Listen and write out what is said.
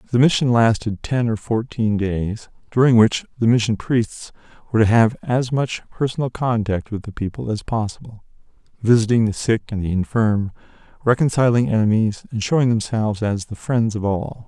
The mission lasted 10 or 14 days, during which the mission priests were to have as much personal contact with the people as possible, visiting the sick and the infirm, reconciling enemies, and showing themselves as the friends of all.